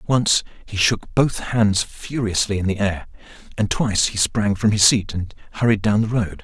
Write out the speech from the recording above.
Once he shook both hands furiously in the air, and twice he sprang from his seat and hurried down the road.